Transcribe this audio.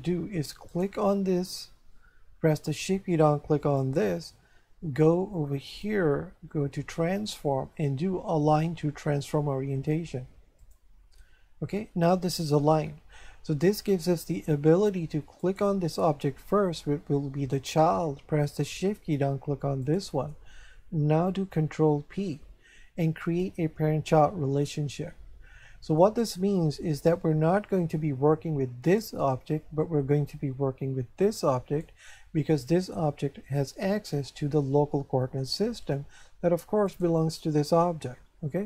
do is click on this, press the shift key down, click on this, go over here, go to transform and do align to transform orientation. Okay, now this is aligned. So this gives us the ability to click on this object first, which will be the child, press the shift key down, click on this one. Now do Control P and create a parent-child relationship. So what this means is that we're not going to be working with this object, but we're going to be working with this object because this object has access to the local coordinate system that of course belongs to this object. Okay.